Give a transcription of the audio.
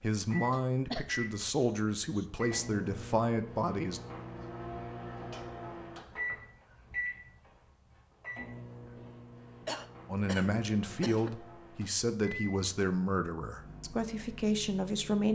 His mind pictured the soldiers who would place their defiant bodies on an imagined field. He said that he was their murderer. It's gratification of his Romanian